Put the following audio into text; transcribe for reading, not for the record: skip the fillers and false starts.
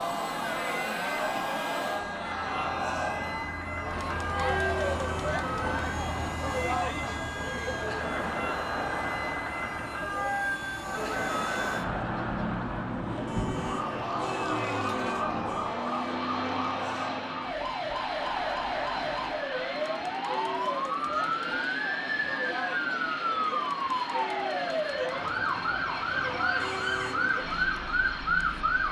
(no speech)